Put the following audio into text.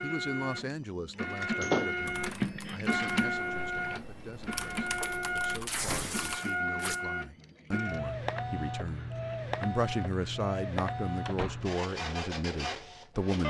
He was in Los Angeles the last I heard of him. I have sent messages to half a dozen places, but so far I've received no reply. Anymore, he returned. And brushing her aside, knocked on the girl's door and was admitted. The woman